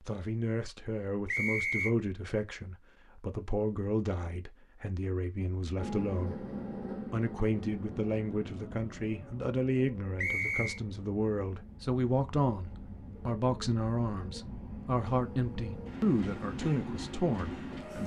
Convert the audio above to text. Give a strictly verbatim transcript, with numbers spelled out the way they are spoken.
Thuffy nursed her with the most devoted affection, but the poor girl died, and the Arabian was left alone. Unacquainted with the language of the country, and utterly ignorant of the customs of the world. So we walked on, our box in our arms, our heart empty. True that our tunic was torn,